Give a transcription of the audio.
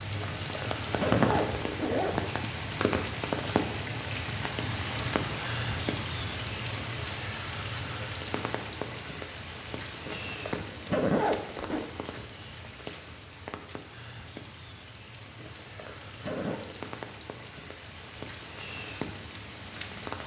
(no speech)